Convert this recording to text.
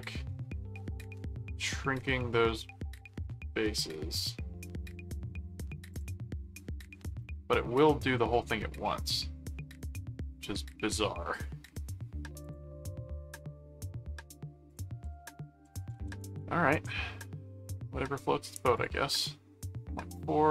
shrinking those bases. But it will do the whole thing at once, which is bizarre. Alright. Whatever floats the boat, I guess. 4.